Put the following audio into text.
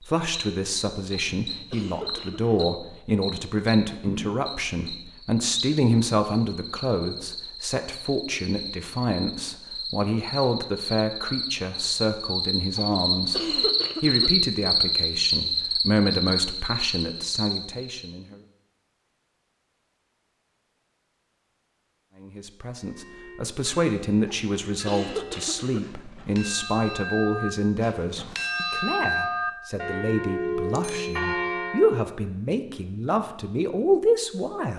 Flushed with this supposition, he locked the door in order to prevent interruption, and stealing himself under the clothes, set fortune at defiance, while he held the fair creature circled in his arms. He repeated the application, murmured a most passionate salutation in her his presence, as persuaded him that she was resolved to sleep, in spite of all his endeavours. "Claire," said the lady, blushing, "you have been making love to me all this while."